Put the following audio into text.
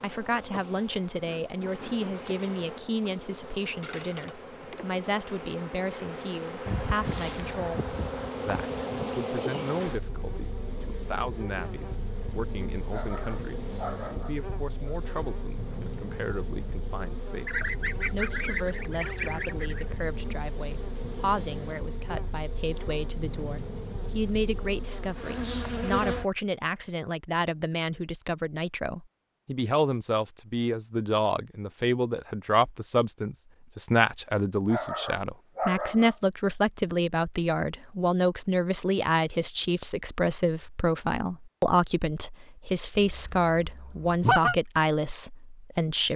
I forgot to have luncheon today, and your tea has given me a keen anticipation for dinner. My zest would be embarrassing to you, and past my control. That would present no difficulty to 1,000 navvies working in open country. It would be, of course, more troublesome in a comparatively confined space. Noakes traversed less rapidly the curved driveway, pausing where it was cut by a paved way to the door. He had made a great discovery, not a fortunate accident like that of the man who discovered nitro. He beheld himself to be as the dog in the fable that had dropped the substance to snatch at a delusive shadow. Maxineff looked reflectively about the yard, while Noakes nervously eyed his chief's expressive profile. Occupant, his face scarred, one socket eyeless, and shivered.